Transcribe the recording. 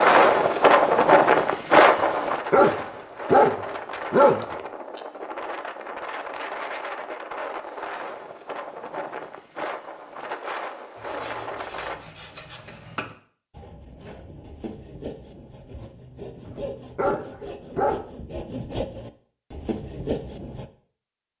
(no speech)